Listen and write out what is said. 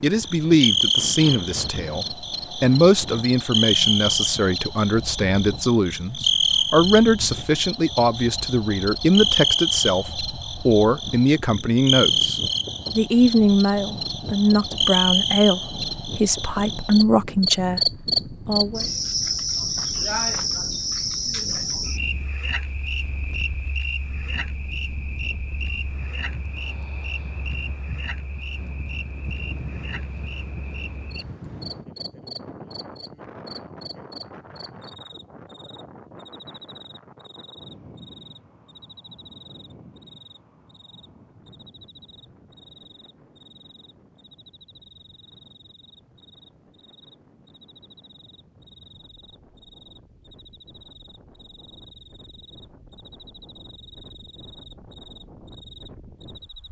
It is believed that the scene of this tale, and most of the information necessary to understand its allusions, are rendered sufficiently obvious to the reader in the text itself or in the accompanying notes. The evening mail, and nut brown ale, his pipe and rocking chair, always.